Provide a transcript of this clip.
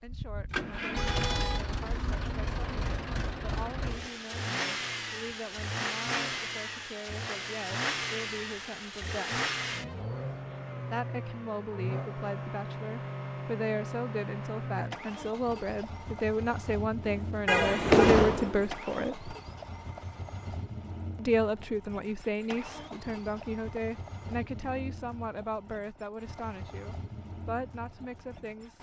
In short, there's many parts that you guys told me to, but all of me human believe that when tomorrow the Social Carrier says yes, it will be his sentence of death. That I can well believe, replied the bachelor, for they are so good and so fat and so well bred that they would not say one thing for another though they were to burst for it. Deal of truth in what you say, niece, returned Don Quixote, and I could tell you somewhat about birth that would astonish you, but not to mix up things